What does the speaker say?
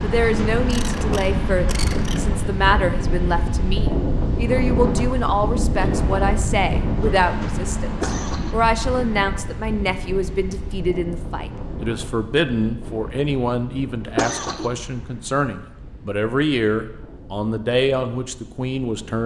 But there is no need to delay further, since the matter has been left to me. Either you will do in all respects what I say, without resistance, or I shall announce that my nephew has been defeated in the fight. It is forbidden for anyone even to ask a question concerning it. But every year, on the day on which the Queen was turned